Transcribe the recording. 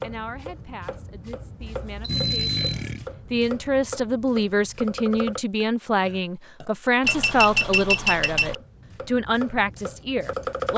An hour had passed. Amidst these manifestations, the interest of the believers continued to be unflagging, but Francis felt a little tired of it. To an unpracticed ear,